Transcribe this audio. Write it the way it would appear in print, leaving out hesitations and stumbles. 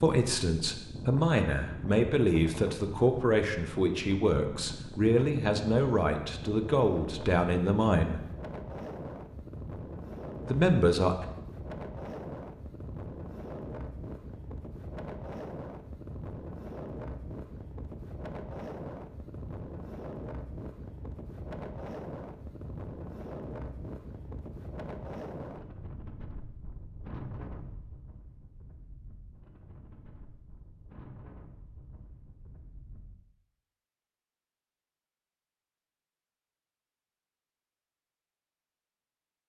For instance, a miner may believe that the corporation for which he works really has no right to the gold down in the mine. The members are